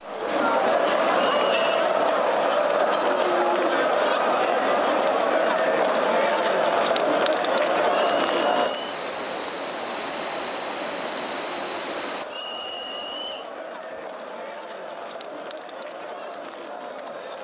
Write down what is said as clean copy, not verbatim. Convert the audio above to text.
(no speech)